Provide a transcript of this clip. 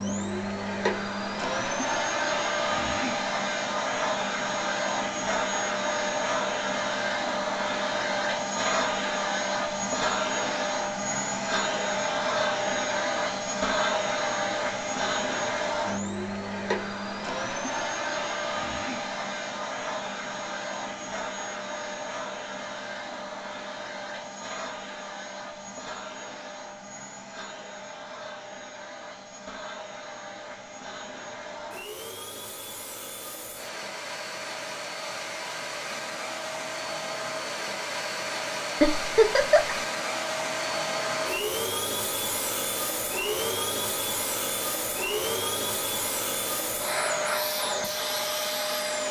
(no speech)